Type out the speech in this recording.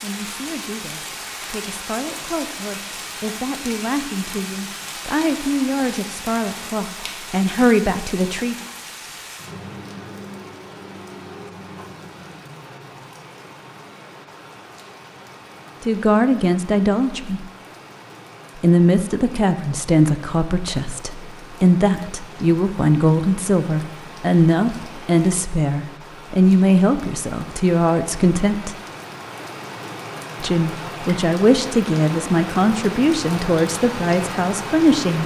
When you see her do this, take a scarlet cloak, or if that be lacking to you, buy a few yards of scarlet cloth, and hurry back to the tree. To guard against idolatry. In the midst of the cavern stands a copper chest. In that you will find gold and silver, enough and to spare, and you may help yourself to your heart's content. Which I wish to give as my contribution towards the bride's house furnishing.